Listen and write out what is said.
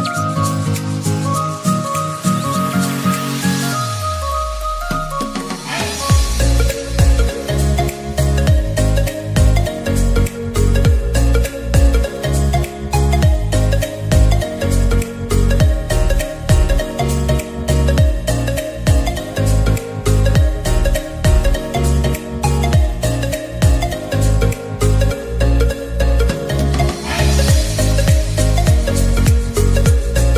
(no speech)